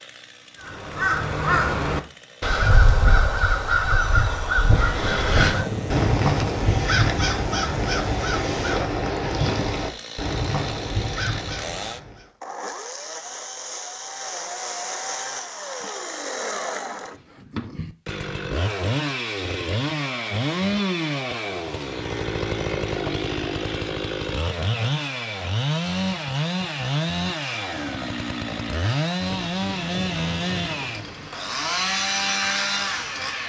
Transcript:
(no speech)